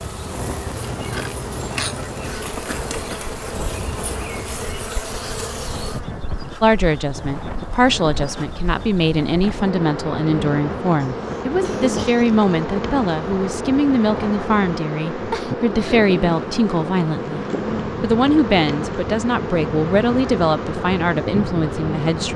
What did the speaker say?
Larger adjustment. Partial adjustment cannot be made in any fundamental and enduring form. It was at this very moment that Bella, who was skimming the milk in the farm dairy, heard the fairy bell tinkle violently. For the one who bends but does not break will readily develop the fine art of influencing the headstrong.